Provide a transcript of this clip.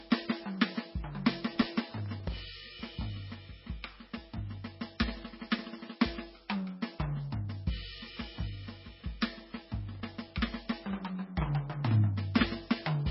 (no speech)